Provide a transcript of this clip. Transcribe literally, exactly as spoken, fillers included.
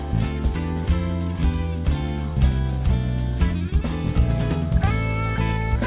(no speech)